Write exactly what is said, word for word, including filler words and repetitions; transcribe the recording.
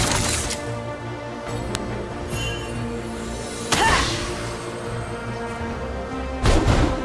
(no speech)